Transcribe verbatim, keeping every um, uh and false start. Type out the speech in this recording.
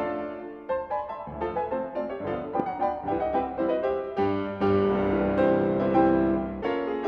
(no speech)